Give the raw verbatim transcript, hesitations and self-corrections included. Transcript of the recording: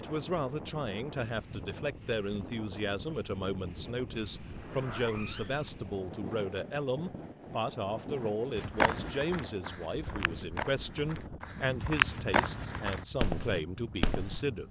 It was rather trying to have to deflect their enthusiasm at a moment's notice from Joan Sebastopol to Rhoda Elam, but after all it was James's wife who was in question, and his tastes had some claim to be considered.